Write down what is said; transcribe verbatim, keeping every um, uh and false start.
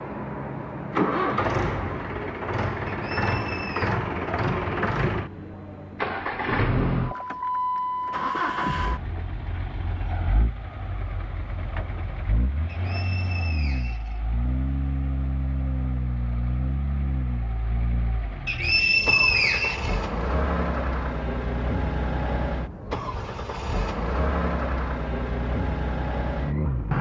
(no speech)